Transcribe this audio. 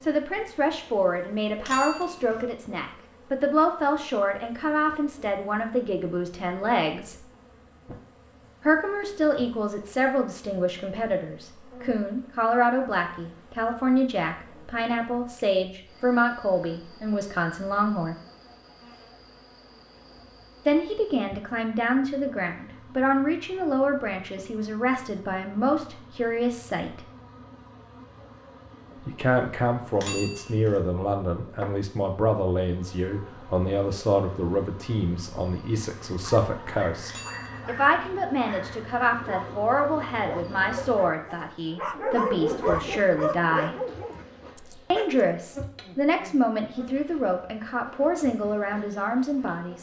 So the prince rushed forward and made a powerful stroke at its neck, but the blow fell short and cut off instead one of the Gigaboo's 10 legs. Herkimer still equals its several distinguished competitors: Coon, Colorado Blackie, California Jack, Pineapple, Sage, Vermont Colby, and Wisconsin Longhorn. Then he began to climb down to the ground, but on reaching the lower branches he was arrested by a most curious sight. You can't come from Leeds nearer than London unless my brother lands you on the other side of the River Thames on the Essex or Suffolk coast. If I can but manage to cut off that horrible head with my sword, thought he, the beast will surely die. Dangerous! The next moment he threw the rope and caught poor Zingle around his arms and body,